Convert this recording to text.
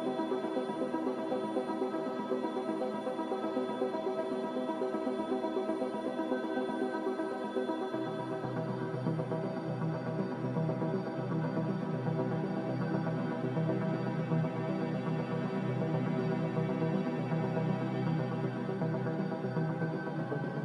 (no speech)